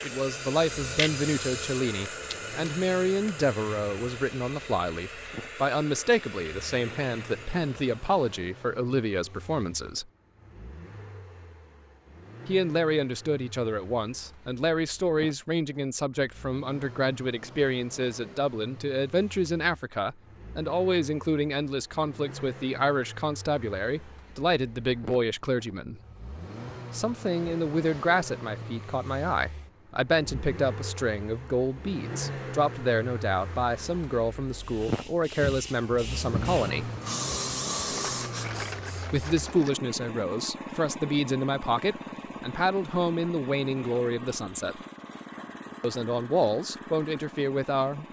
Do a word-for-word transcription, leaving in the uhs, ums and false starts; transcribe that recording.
It was The Life of Benvenuto Cellini, and Marion Devereux was written on the flyleaf, by unmistakably the same hand that penned the apology for Olivia's performances. He and Larry understood each other at once, and Larry's stories, ranging in subject from undergraduate experiences at Dublin to adventures in Africa, and always including endless conflicts with the Irish constabulary, delighted the big boyish clergyman. Something in the withered grass at my feet caught my eye. I bent and picked up a string of gold beads, dropped there no doubt by some girl from the school or a careless member of the summer colony. With this foolishness I rose, thrust the beads into my pocket, and paddled home in the waning glory of the sunset. Those and on walls won't interfere with our